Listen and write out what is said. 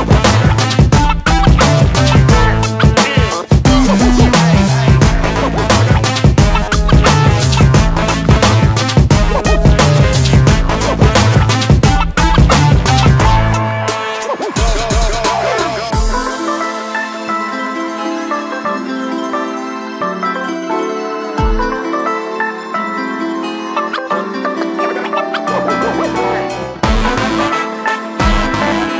(no speech)